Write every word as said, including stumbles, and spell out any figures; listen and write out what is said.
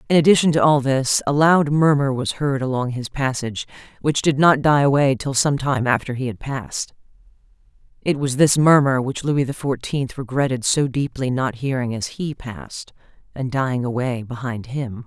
In addition to all this, a loud murmur was heard along his passage, which did not die away till some time after he had passed. It was this murmur which Louis the Fourteenth regretted so deeply not hearing as he passed, and dying away behind him.